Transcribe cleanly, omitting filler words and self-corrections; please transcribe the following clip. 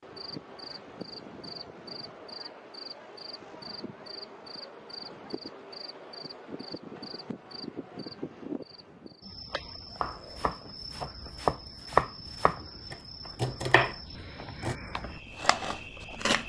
(no speech)